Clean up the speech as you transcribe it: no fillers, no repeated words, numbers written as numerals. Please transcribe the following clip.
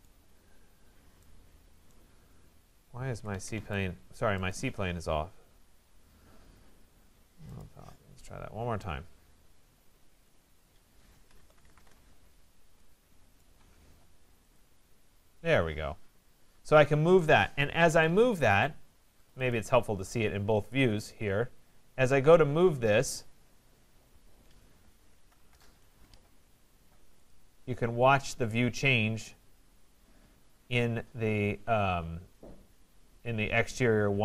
Why is my seaplane... Sorry, my seaplane is off. Let's try that one more time. There we go. So I can move that. And as I move that, maybe it's helpful to see it in both views here. As I go to move this, you can watch the view change in the exterior